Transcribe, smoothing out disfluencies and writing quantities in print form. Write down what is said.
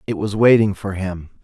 It was waiting for him.